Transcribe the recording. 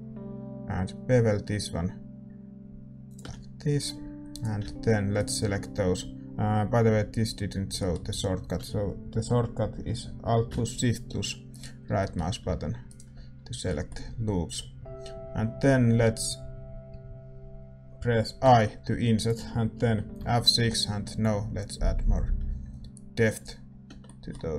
and bevel this one like this, and then let's select those. By the way, this didn't show the shortcut, so the shortcut is Alt+Shift+ right mouse button to select loops. And then let's press I to insert, and then F6, and now let's add more depth to those.